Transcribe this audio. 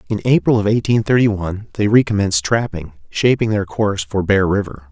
In April of 1831, they recommenced trapping, shaping their course for Bear River.